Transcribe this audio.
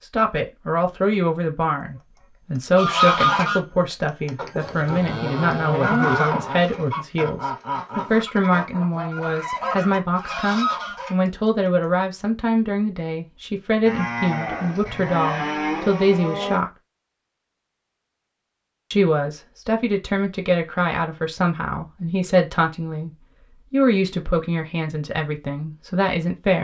Stop it, or I'll throw you over the barn." And so shook and hustled poor Stuffy that for a minute he did not know whether he was on his head or his heels. The first remark in the morning was, "Has my box come?" And when told that it would arrive sometime during the day, she fretted and fumed and whipped her doll, till Daisy was shocked. She was. Stuffy determined to get a cry out of her somehow, and he said tauntingly, "You are used to poking your hands into everything, so that isn't fair.